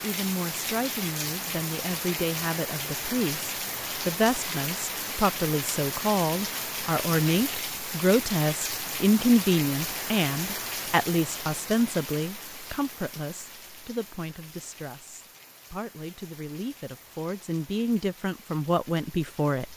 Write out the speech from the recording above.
Even more strikingly than the everyday habit of the priest, the vestments, properly so called, are ornate, grotesque, inconvenient, and, at least ostensibly, comfortless to the point of distress, partly to the relief it affords in being different from what went before it.